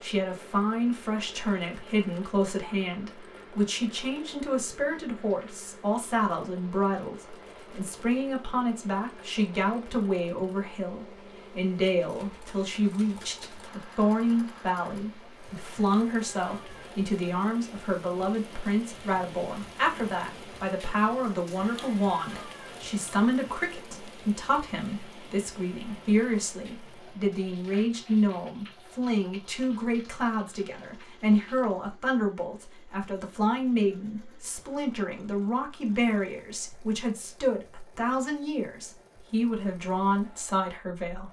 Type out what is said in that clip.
She had a fine, fresh turnip hidden close at hand, which she changed into a spirited horse, all saddled and bridled, and springing upon its back, she galloped away over hill and dale till she reached the thorny valley, and flung herself into the arms of her beloved Prince Ratibor. After that, by the power of the wonderful wand, she summoned a cricket and taught him this greeting. Furiously did the enraged gnome fling 2 great clouds together and hurl a thunderbolt after the flying maiden, splintering the rocky barriers which had stood 1,000 years. He would have drawn aside her veil.